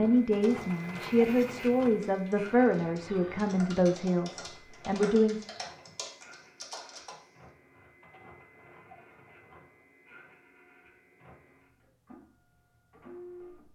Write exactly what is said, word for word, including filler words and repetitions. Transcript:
Many days now she had heard stories of the foreigners who had come into those hills and were doing